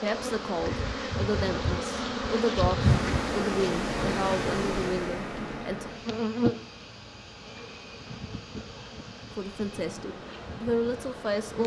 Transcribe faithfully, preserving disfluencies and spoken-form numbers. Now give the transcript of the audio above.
Perhaps the cold, or the dampness, or the dark, or the wind that howled under the window, and for the fantastic. Her little face